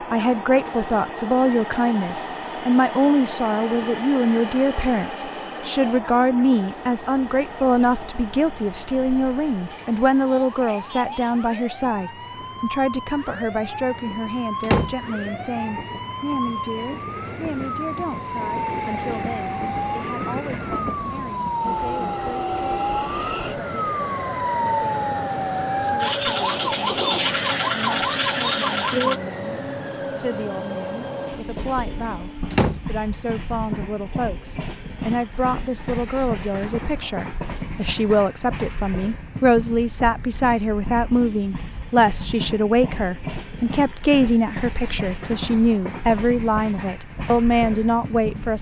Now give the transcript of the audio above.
I had grateful thoughts of all your kindness, and my only sorrow was that you and your dear parents should regard me as ungrateful enough to be guilty of stealing your ring. And when the little girl sat down by her side and tried to comfort her by stroking her hand very gently and saying, Mammy dear, don't cry. Until then, it had always been to Mary a day of great joy. But this time, said the old man, with a polite bow, but I'm so fond of little folks, and I've brought this little girl of yours a picture, if she will accept it from me. Rosalie sat beside her without moving, lest she should awake her, and kept gazing at her picture till she knew every line of it. The old man did not wait for a